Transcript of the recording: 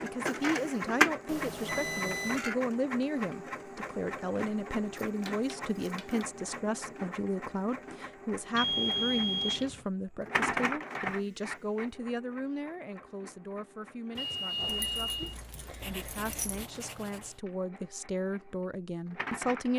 Because if he isn't, I don't think it's respectable for you to go and live near him, declared Ellen in a penetrating voice, to the intense distress of Julia Cloud, who was happily hurrying the dishes from the breakfast table. Could we just go into the other room there and close the door for a few minutes, not to be interrupted? And he cast an anxious glance toward the stair door again. Consulting